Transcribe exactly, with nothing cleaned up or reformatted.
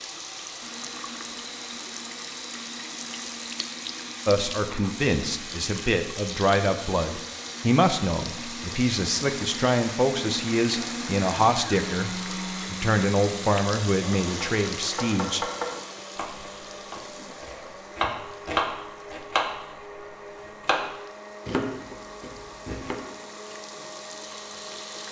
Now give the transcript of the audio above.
Thus are convinced is a bit of dried up blood. He must know, if he's as slick as trying folks as he is in a hoss dicker, returned an old farmer who had made a trade of steeds.